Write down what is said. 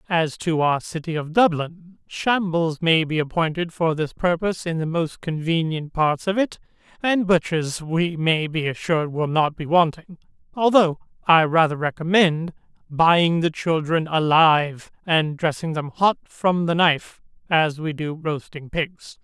As to our city of Dublin, shambles may be appointed for this purpose in the most convenient parts of it, and butchers, we may be assured, will not be wanting. Although I rather recommend buying the children alive and dressing them hot from the knife, as we do roasting pigs.